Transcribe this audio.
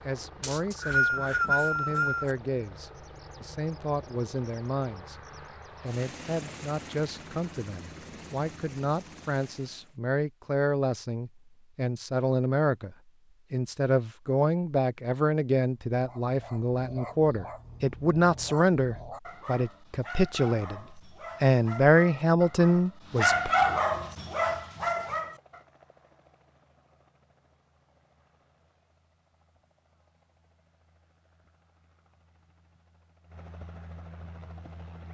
As Maurice and his wife followed him with their gaze, the same thought was in their minds, and it had not just come to them. Why could not Francis marry Claire Lessing and settle in America, instead of going back ever and again to that life in the Latin Quarter? It would not surrender, but it capitulated, and Barry Hamilton was